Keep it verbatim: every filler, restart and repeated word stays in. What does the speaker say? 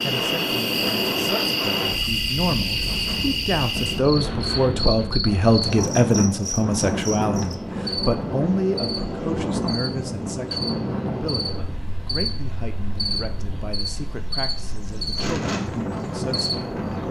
Normal, he doubts if those before twelve could be held to give evidence of homosexuality, but only of precocious nervous and sexual ability, greatly heightened and directed by the secret practices of the children who associate.